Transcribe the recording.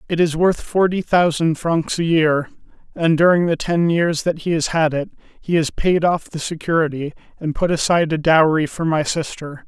It is worth 40,000 francs a year, and during the 10 years that he has had it, he has paid off the security and put aside a dowry for my sister.